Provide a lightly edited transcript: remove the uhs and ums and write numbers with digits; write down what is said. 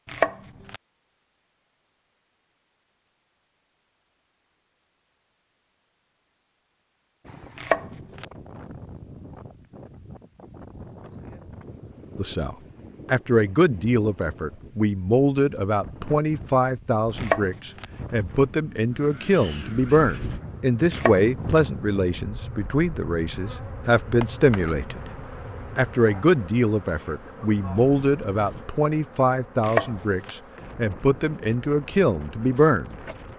The South. After a good deal of effort, we molded about 25,000 bricks and put them into a kiln to be burned. In this way, pleasant relations between the races have been stimulated. After a good deal of effort, we molded about 25,000 bricks and put them into a kiln to be burned.